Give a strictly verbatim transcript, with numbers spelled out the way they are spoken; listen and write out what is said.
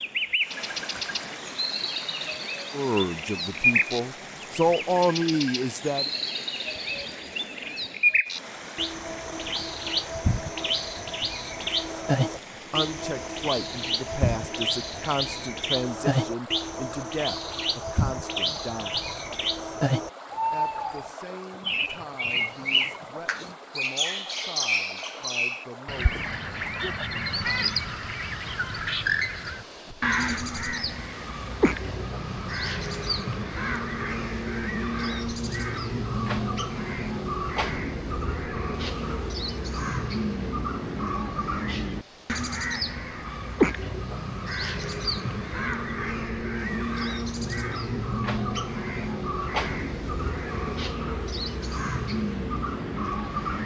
Urge of the people. So Henri is that... Unchecked flight into the past is a constant transition into death, a constant die. At the same time, he is threatened from all sides by the most different kinds of...